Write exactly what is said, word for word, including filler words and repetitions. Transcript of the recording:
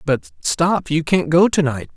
But stop, you can't go tonight.